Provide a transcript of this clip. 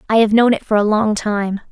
I have known it for a long time.